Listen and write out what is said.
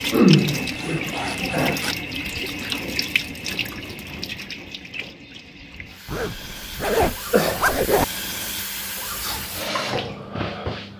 (no speech)